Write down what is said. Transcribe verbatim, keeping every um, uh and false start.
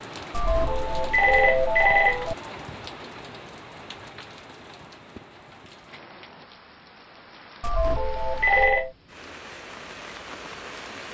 (no speech)